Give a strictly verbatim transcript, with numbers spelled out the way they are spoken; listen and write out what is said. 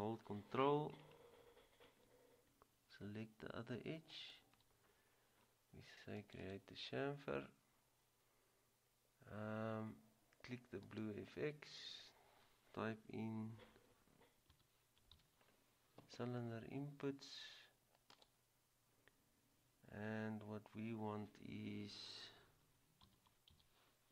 hold control, select the other edge, we say create the chamfer, um, click the blue F X, type in cylinder inputs, and what we want is